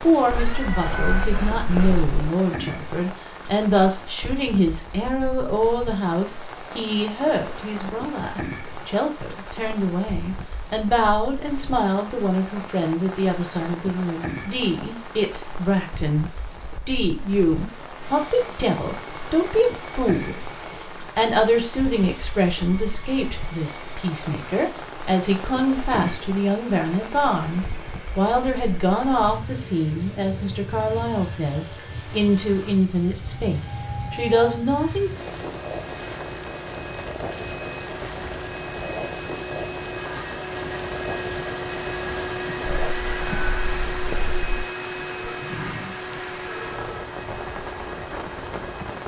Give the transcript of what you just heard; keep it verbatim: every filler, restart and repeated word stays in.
For Mister Butler did not know Lord Chelford, and thus shooting his arrow o'er the house, he hurt his brother. Chelford turned away, and bowed and smiled to one of her friends at the other side of the room. D it Bracton. D you what the devil don't be a fool, and other soothing expressions escaped this peacemaker, as he clung fast to the young baronet's arm. Wylder had gone off the scene, as Mister Carlyle says, into infinite space. She does not in-